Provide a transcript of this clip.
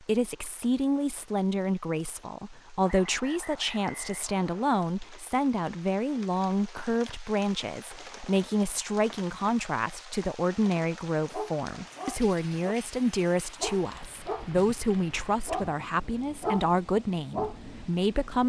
It is exceedingly slender and graceful, although trees that chance to stand alone send out very long, curved branches, making a striking contrast to the ordinary grove form. Those who are nearest and dearest to us, those whom we trust with our happiness and our good name, may become